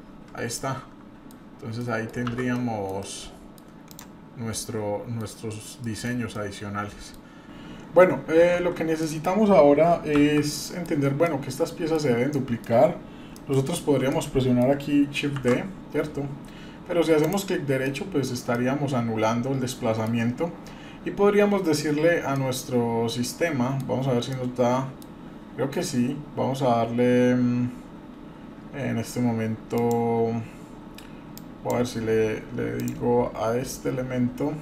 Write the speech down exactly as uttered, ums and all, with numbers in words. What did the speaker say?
Ahí está. Entonces ahí tendríamos nuestro, nuestros diseños adicionales. Bueno, eh, lo que necesitamos ahora es entender, bueno, que estas piezas se deben duplicar. Nosotros podríamos presionar aquí Shift D, ¿cierto? Pero si hacemos clic derecho, pues estaríamos anulando el desplazamiento. Y podríamos decirle a nuestro sistema, vamos a ver si nos da, creo que sí, vamos a darle en este momento, voy a ver si le, le digo a este elemento,